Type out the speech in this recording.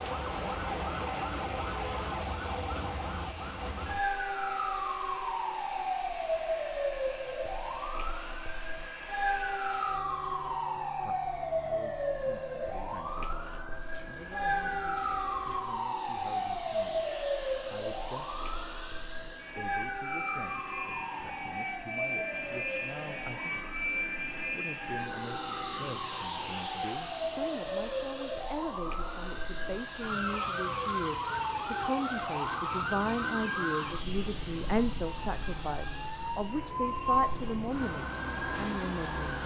The divine ideas of liberty and self-sacrifice, of which these sites were the monuments and the remembrance.